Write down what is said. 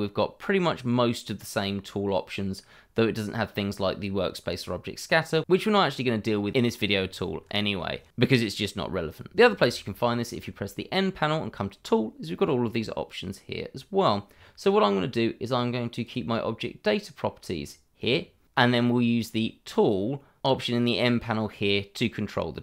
We've got pretty much most of the same tool options, though it doesn't have things like the workspace or object scatter, which we're not actually going to deal with in this video at all anyway, because it's just not relevant. The other place you can find this, if you press the N panel and come to Tool, is we've got all of these options here as well. So what I'm going to do is I'm going to keep my object data properties here, and then we'll use the Tool option in the N panel here to control the